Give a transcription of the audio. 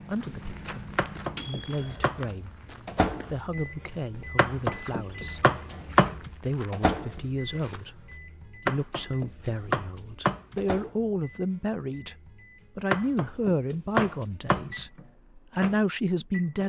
Under the picture, in the glazed frame, there hung a bouquet of withered flowers. They were almost 50 years old. They looked so very old. They are all of them buried, but I knew her in bygone days, and now she has been dead